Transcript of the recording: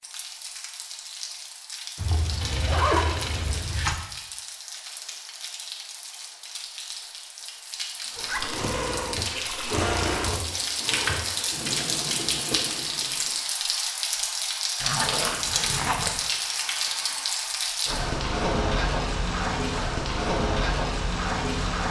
(no speech)